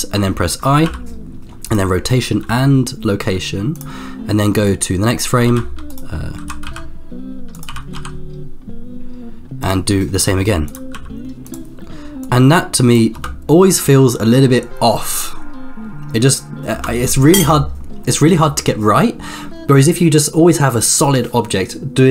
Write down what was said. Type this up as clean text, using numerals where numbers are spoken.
and then press I, and then rotation and location, and then go to the next frame and do the same again. And that to me always feels a little bit off. It's really hard to get right. Whereas if you just always have a solid object doing